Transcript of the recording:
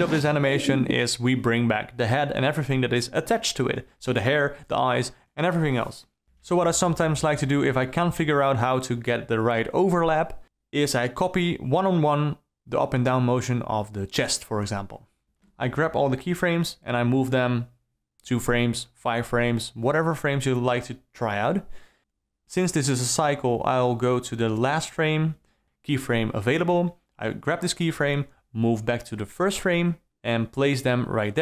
of this animation is we bring back the head and everything that is attached to it. So the hair, the eyes, and everything else. So what I sometimes like to do if I can't figure out how to get the right overlap is I copy one-on-one the up and down motion of the chest, for example. I grab all the keyframes and I move them 2 frames, 5 frames, whatever frames you'd like to try out. Since this is a cycle, I'll go to the last frame, keyframe available. I grab this keyframe, move back to the first frame and place them right there.